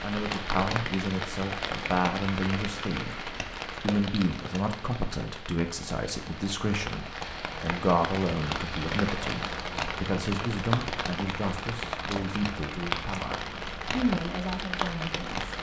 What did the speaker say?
Analytic power is in itself a bad and dangerous thing. Human beings are not competent to exercise it with discretion, and God alone could be omnipotent, because his wisdom and his justice goes equal to his power. Union is often shown as weakness,